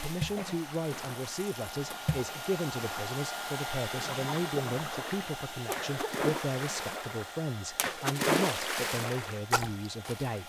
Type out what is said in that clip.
permission to write and receive letters is given to the prisoners for the purpose of enabling them to keep up a connection with their respectable friends, and not that they may hear the news of the day.